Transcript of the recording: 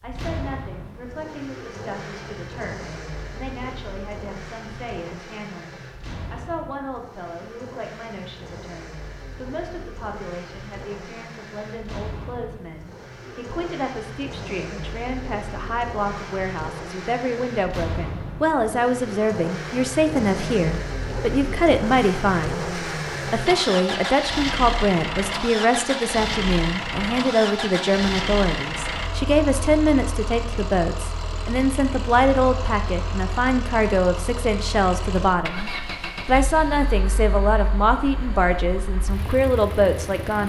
I said nothing, reflecting that the stuff was for the Turks, and they naturally had to have some say in its handling. I saw one old fellow who looked like my notion of a Turk, but most of the population had the appearance of London old-clothes-men. He pointed up a steep street which ran past a high block of warehouses with every window broken. Well, as I was observing, you're safe enough here, but you've cut it mighty fine. Officially, a Dutchman called Brandt was to be arrested this afternoon and handed over to the German authorities. She gave us 10 minutes to take to the boats, and then sent the blighted old packet and a fine cargo of 6-inch shells to the bottom. But I saw nothing save a lot of moth-eaten barges and some queer little boats like gone